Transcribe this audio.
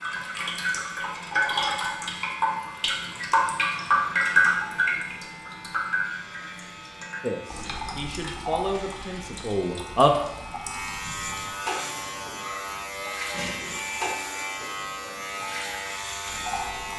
He should follow the principle of